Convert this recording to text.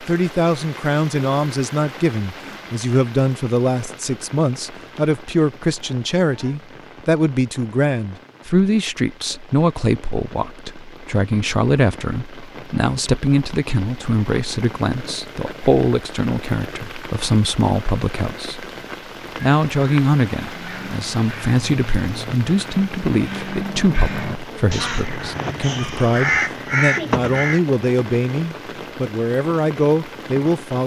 30,000 crowns in alms is not given, as you have done for the last 6 months, out of pure Christian charity. That would be too grand." Through these streets, Noah Claypole walked, dragging Charlotte after him, now stepping into the kennel to embrace at a glance the whole external character of some small public house, now jogging on again, as some fancied appearance induced him to believe it too public for his purpose. I come with pride, and that not only will they obey me, but wherever I go, they will follow.